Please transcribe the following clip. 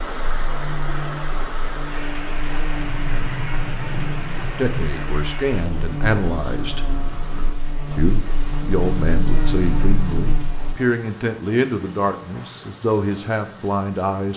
Decades were scanned and analyzed. "You?" the old man would say dreamily, peering intently into the darkness, as though his half blind eyes